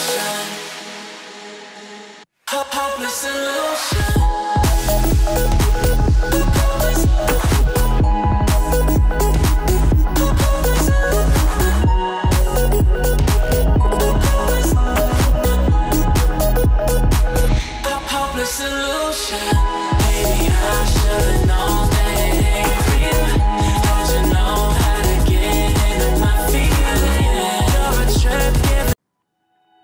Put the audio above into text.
Hopeless illusion.